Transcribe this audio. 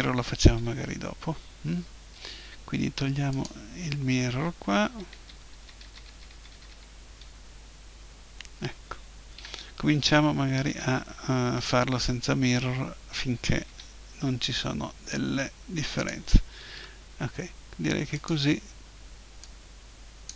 Però lo facciamo magari dopo. Quindi togliamo il mirror qua. Ecco. Cominciamo magari a farlo senza mirror finché non ci sono delle differenze. Ok, direi che così